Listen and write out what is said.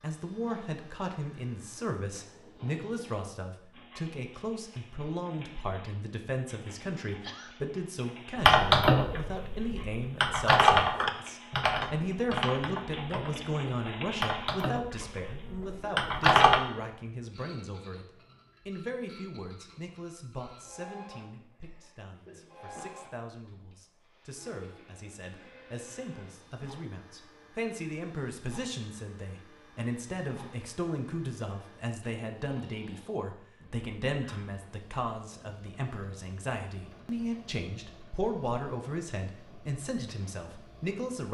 As the war had caught him in the service, Nicholas Rostov took a close and prolonged part in the defense of his country, but did so casually, without any aim at self-sacrifice. And he therefore looked at what was going on in Russia without despair, and without dismally racking his brains over it. In very few words, Nicholas bought 17 picked stallions for 6,000 rubles, to serve, as he said, as samples of his remounts. Fancy the Emperor's position, said they, and instead of extolling Kutuzov as they had done the day before, they condemned him as the cause of the Emperor's anxiety. When he had changed, poured water over his head, and scented himself, Nicholas